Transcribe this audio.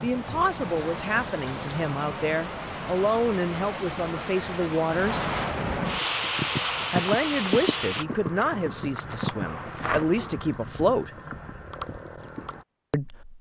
The impossible was happening to him out there, alone and helpless on the face of the waters. Had Lanyard wished it, he could not have ceased to swim, at least to keep afloat.